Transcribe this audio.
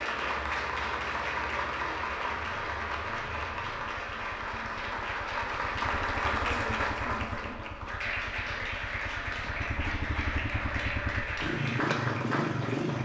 (no speech)